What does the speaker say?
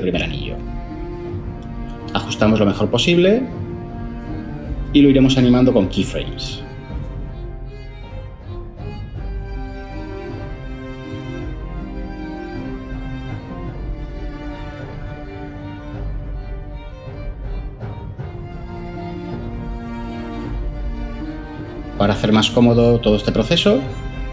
primer anillo. Ajustamos lo mejor posible y lo iremos animando con keyframes. Para hacer más cómodo todo este proceso,